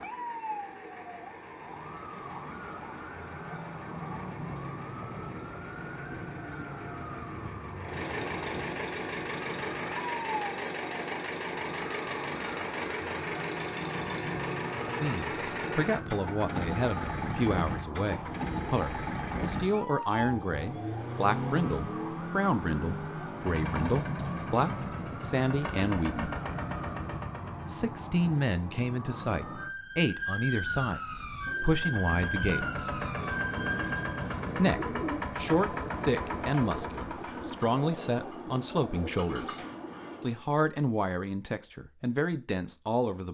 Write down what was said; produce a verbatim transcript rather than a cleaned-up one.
Forgetful of what lay ahead of me, a few hours away. Color: steel or iron gray, black brindle, brown brindle, gray brindle, black, sandy, and wheaten. Sixteen men came into sight, eight on either side, pushing wide the gates. Neck: short, thick, and muscular, strongly set on sloping shoulders. Hard and wiry in texture, and very dense all over the